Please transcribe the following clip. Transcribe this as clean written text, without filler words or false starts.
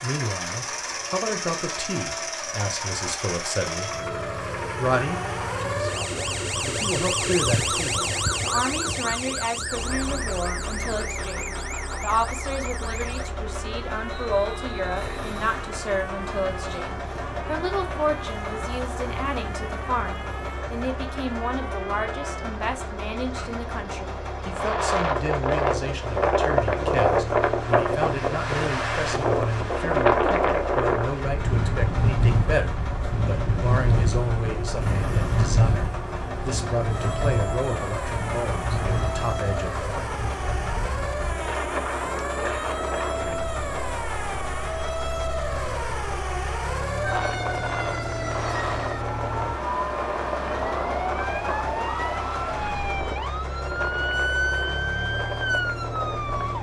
Meanwhile, how about a drop of tea? Asked Mrs. Phillips suddenly. Roddy, if you will help clear that cave. The army surrendered as prisoners of war until exchanged. The officers with liberty to proceed on parole to Europe and not to serve until exchanged. Her little fortune was used in adding to the farm, and it became one of the largest and best managed in the country. He felt some dim realization of the tyranny of caste when he found it not merely pressing upon an inferior people who had no right to expect anything better, but barring his own way to something he didn't desire. This brought him to play a row of electric bulbs near the top edge of the farm.